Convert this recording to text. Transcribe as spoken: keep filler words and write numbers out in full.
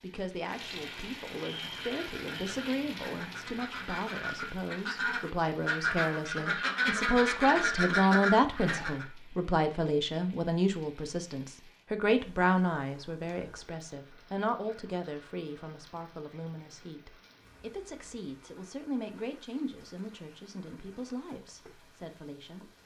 because the actual people live dirty and disagreeable, and it's too much bother, I suppose, replied Rose carelessly. I suppose Christ had gone on that principle, replied Felicia with unusual persistence. Her great brown eyes were very expressive, and not altogether free from a sparkle of luminous heat. If it succeeds, it will certainly make great changes in the churches and in people's lives, said Felicia.